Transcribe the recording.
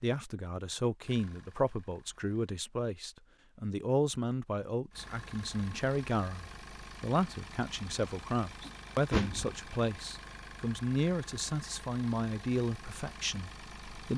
The afterguard are so keen that the proper boat's crew are displaced, and the oars manned by Oates, Atkinson and Cherry Garrow, the latter catching several crabs. Weather in such a place comes nearer to satisfying my ideal of perfection than